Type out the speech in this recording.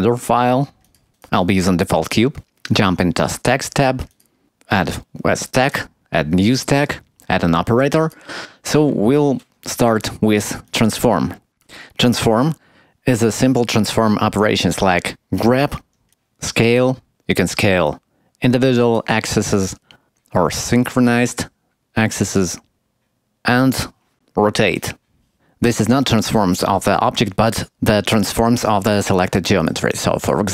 other file. I'll be using default cube. Jump into stacks tab, add a stack, add new stack, add an operator. So we'll start with transform. Transform is a simple transform operations like grab, scale. You can scale individual axes or synchronized axes, and rotate. This is not transforms of the object, but the transforms of the selected geometry. So for example,